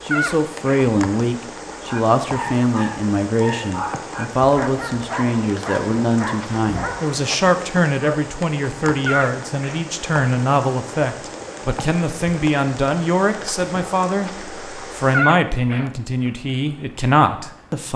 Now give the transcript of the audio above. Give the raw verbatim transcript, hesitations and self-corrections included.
She was so frail and weak. She lost her family in migration and followed with some strangers that were none too kind. There was a sharp turn at every twenty or thirty yards, and at each turn a novel effect. "But can the thing be undone, Yorick?" said my father. "For in my opinion," continued he, "it cannot.